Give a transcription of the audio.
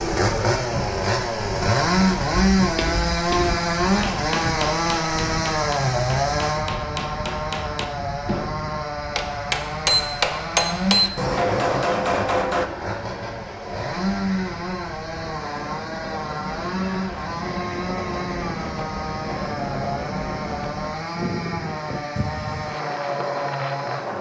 (no speech)